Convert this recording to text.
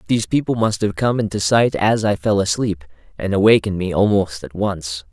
These people must have come into sight as I fell asleep, and awakened me almost at once.